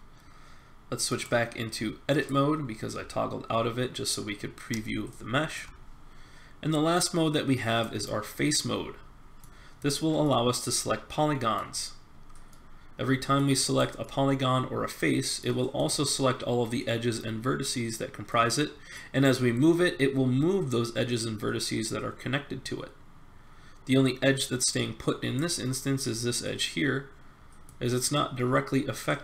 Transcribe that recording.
Let's switch back into edit mode because I toggled out of it just so we could preview the mesh. And the last mode that we have is our face mode. This will allow us to select polygons. Every time we select a polygon or a face, it will also select all of the edges and vertices that comprise it, and as we move it, it will move those edges and vertices that are connected to it. The only edge that's staying put in this instance is this edge here, as it's not directly affected